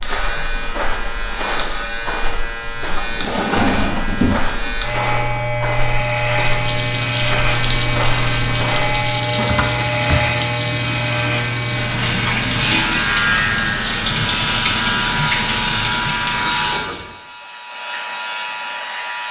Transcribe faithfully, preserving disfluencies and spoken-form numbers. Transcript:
(no speech)